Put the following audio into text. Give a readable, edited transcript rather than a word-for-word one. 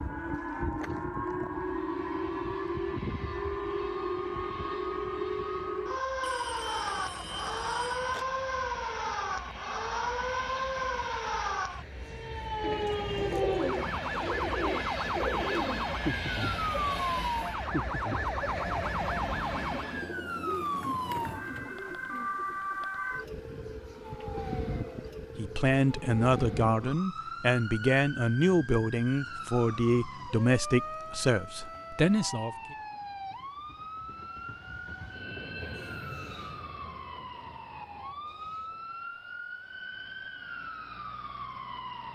He planted another garden and began a new building for the domestic serfs. Denisov